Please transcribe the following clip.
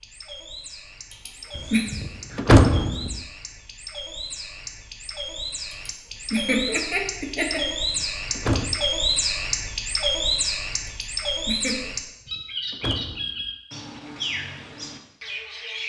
(no speech)